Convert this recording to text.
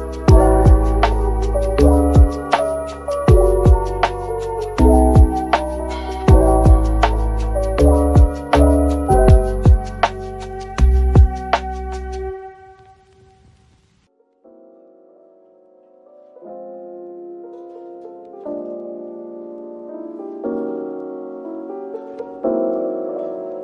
(no speech)